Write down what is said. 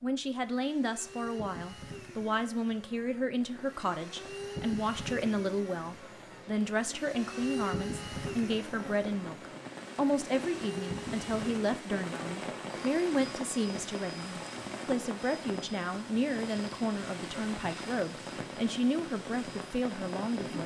When she had lain thus for a while, the wise woman carried her into her cottage, and washed her in the little well, then dressed her in clean garments, and gave her bread and milk. Almost every evening, until he left Durnmelling, Mary went to see Mr. Redmain, a place of refuge now nearer than the corner of the turnpike road, and she knew her breath would fail her long before